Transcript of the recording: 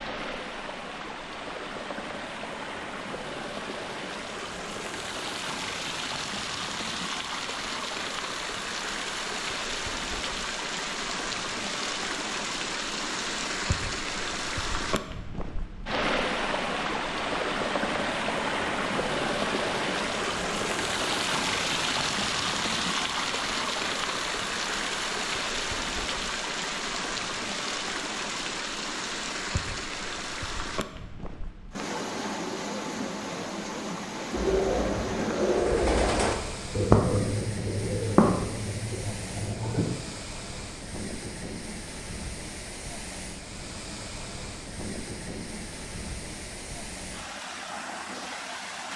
(no speech)